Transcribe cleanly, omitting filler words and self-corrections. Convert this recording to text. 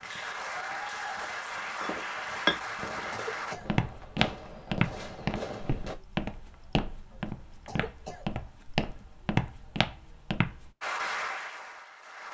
(no speech)